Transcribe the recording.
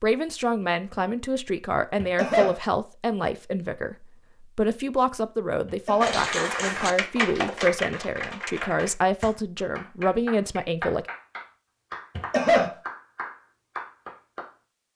Brave and strong men climb into a streetcar, and they are full of health and life and vigor. But a few blocks up the road, they fall out backwards and inquire feebly for a sanitarium. Streetcars, I felt a germ rubbing against my ankle like